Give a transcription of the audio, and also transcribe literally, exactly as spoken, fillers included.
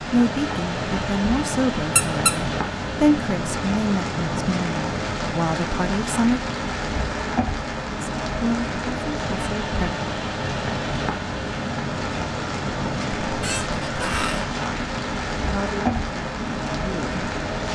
No Deacon had been more sober, however, than Chris when they met next morning, while the party of summer